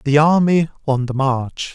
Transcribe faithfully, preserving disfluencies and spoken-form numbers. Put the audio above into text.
The Army on the March.